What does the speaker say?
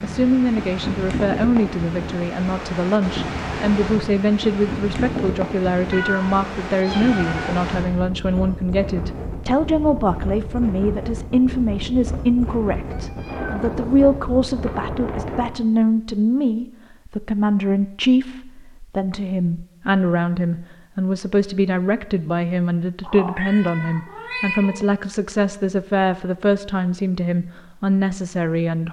Assuming the negation to refer only to the victory and not to the lunch, M. de Beausset ventured with respectful jocularity to remark that there is no reason for not having lunch when one can get it. Tell General Barclay from me that his information is incorrect, and that the real course of the battle is better known to me, the Commander-in-Chief, than to him. And around him, and was supposed to be directed by him and to depend on him, and from its lack of success this affair for the first time seemed to him unnecessary and